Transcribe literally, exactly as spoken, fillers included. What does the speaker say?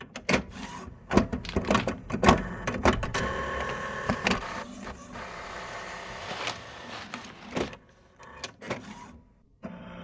(no speech)